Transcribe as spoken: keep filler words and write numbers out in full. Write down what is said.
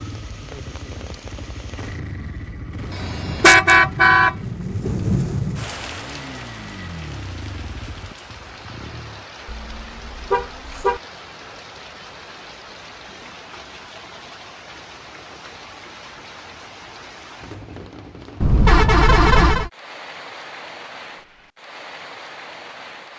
(no speech)